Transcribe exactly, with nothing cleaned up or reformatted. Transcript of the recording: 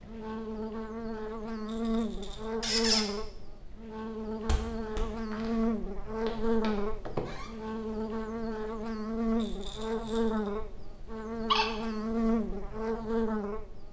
(no speech)